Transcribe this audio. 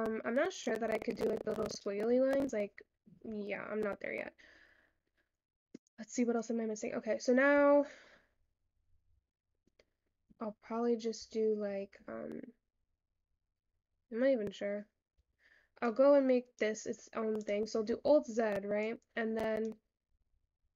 I'm not sure that I could do like the little squiggly lines. Like, yeah, I'm not there yet. Let's see, what else am I missing? Okay, so now I'll probably just do like, I'm not even sure. I'll go and make this its own thing. So I'll do Alt Z, right? And then